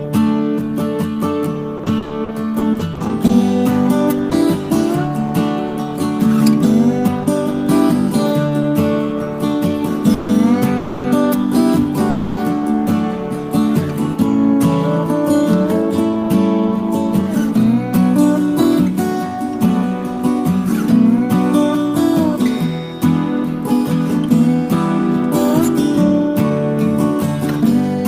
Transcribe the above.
(no speech)